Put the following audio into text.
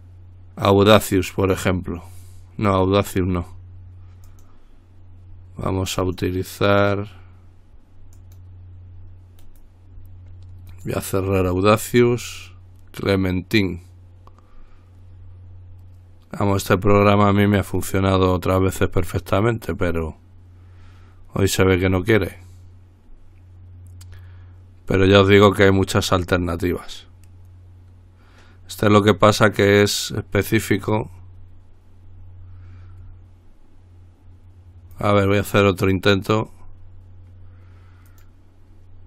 Audacious, por ejemplo. No, Audacious no. Vamos a utilizar... Voy a cerrar Audacious. Clementine. Vamos, este programa a mí me ha funcionado otras veces perfectamente, pero hoy se ve que no quiere. Pero ya os digo que hay muchas alternativas. Este es lo que pasa, que es específico. A ver, voy a hacer otro intento.